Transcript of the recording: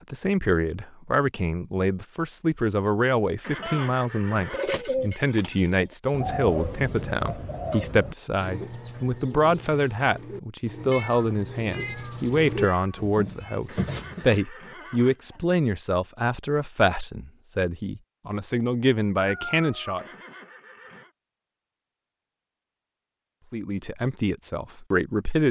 At the same period, Barbicane laid the first sleepers of a railway 15 miles in length, intended to unite Stones Hill with Tampa Town. He stepped aside, and with the broad feathered hat, which he still held in his hand, he waved her on towards the house. "Faith, you explain yourself after a fashion," said he, on a signal given by a cannon shot completely to empty itself. Great rapidity.